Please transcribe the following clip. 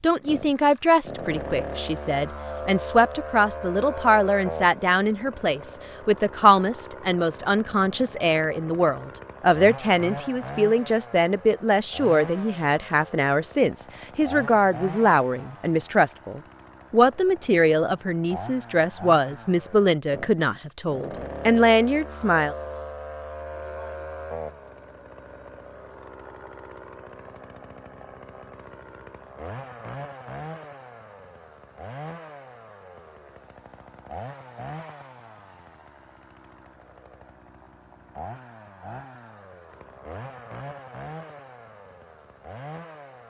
"Don't you think I've dressed pretty quick?" she said, and swept across the little parlor and sat down in her place with the calmest and most unconscious air in the world. Of their tenant he was feeling just then a bit less sure than he had half an hour since. His regard was lowering and mistrustful. What the material of her niece's dress was, Miss Belinda could not have told. And Lanyard smiled.